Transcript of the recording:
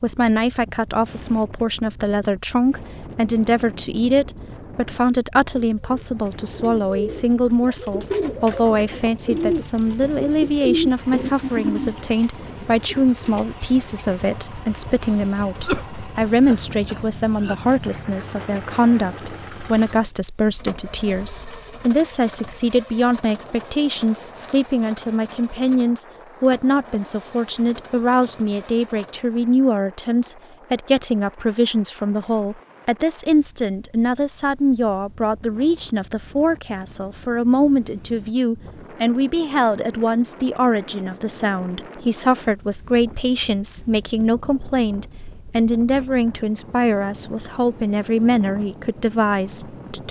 With my knife I cut off a small portion of the leather trunk and endeavored to eat it, but found it utterly impossible to swallow a single morsel, although I fancied that some little alleviation of my suffering was obtained by chewing small pieces of it and spitting them out. I remonstrated with them on the heartlessness of their conduct, when Augustus burst into tears. In this I succeeded beyond my expectations, sleeping until my companions, who had not been so fortunate, aroused me at daybreak to renew our attempts at getting up provisions from the hull. At this instant another sudden yaw brought the region of the forecastle for a moment into view, and we beheld at once the origin of the sound. He suffered with great patience, making no complaint, and endeavouring to inspire us with hope in every manner he could devise.